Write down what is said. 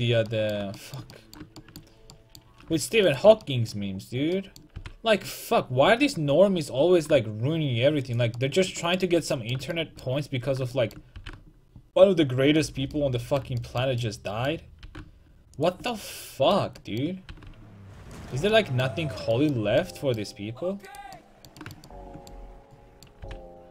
the fuck with Stephen Hawking's memes, dude. Like, fuck, why are these normies always like ruining everything? Like, they're just trying to get some internet points because of like one of the greatest people on the fucking planet just died. What the fuck, dude? Is there like nothing holy left for these people?